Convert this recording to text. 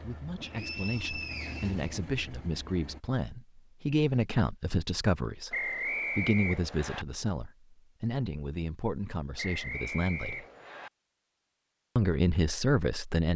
With much explanation and an exhibition of Miss Greaves' plan, he gave an account of his discoveries, beginning with his visit to the cellar, and ending with the important conversation with his landlady. Longer in his service than